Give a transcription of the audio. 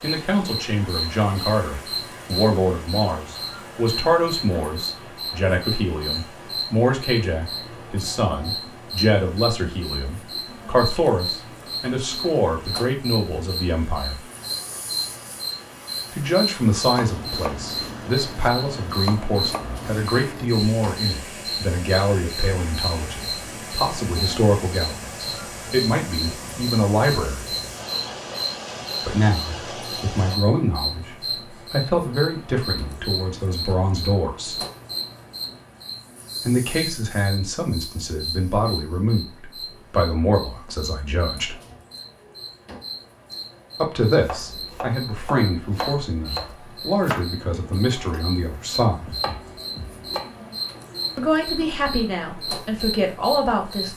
In the council chamber of John Carter, warlord of Mars, was Tardos Mors, Jeddak of Helium, Mors Kajak, his son, Jed of Lesser Helium, Carthoris, and a score of the great nobles of the Empire. To judge from the size of the place, this palace of green porcelain had a great deal more in it than a gallery of paleontology, possibly historical galleries. It might be even a library. But now, with my growing knowledge, I felt very differently towards those bronze doors. And the cases had in some instances been bodily removed, by the Morlocks as I judged. Up to this, I had refrained from forcing them, largely because of the mystery on the other side. We're going to be happy now, and forget all about this